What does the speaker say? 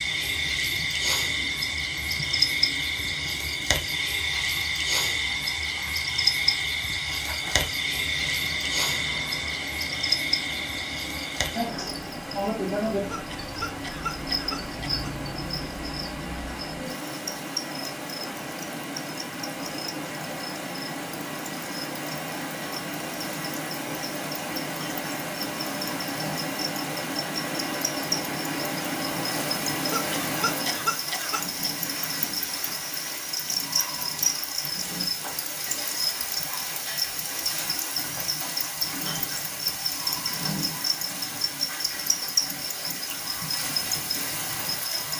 (no speech)